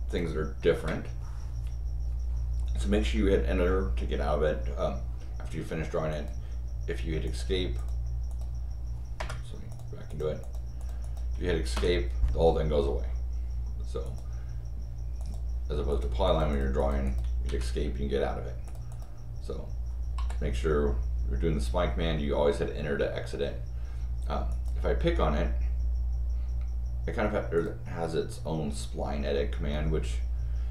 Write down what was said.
things that are different. So make sure you hit enter to get out of it after you finish drawing it. If you hit escape, so let me go back into it. If you hit escape, the whole thing goes away. So as opposed to polyline, when you're drawing, you hit escape, you can get out of it. So make sure you're doing the spline command, you always hit enter to exit it. If I pick on it, it kind of has its own spline edit command, which